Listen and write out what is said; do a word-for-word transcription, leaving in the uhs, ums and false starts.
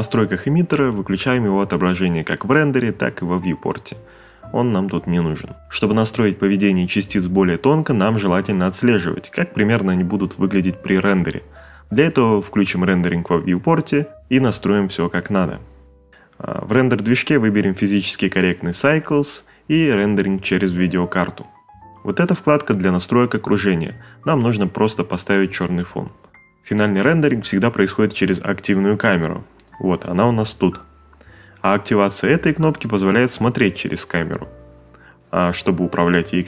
В настройках эмиттера выключаем его отображение как в рендере, так и во вьюпорте. Он нам тут не нужен. Чтобы настроить поведение частиц более тонко, нам желательно отслеживать, как примерно они будут выглядеть при рендере. Для этого включим рендеринг во вьюпорте и настроим все как надо. В рендер-движке выберем физически корректный Cycles и рендеринг через видеокарту. Вот эта вкладка для настроек окружения. Нам нужно просто поставить черный фон. Финальный рендеринг всегда происходит через активную камеру. Вот, она у нас тут. А активация этой кнопки позволяет смотреть через камеру. А чтобы управлять ей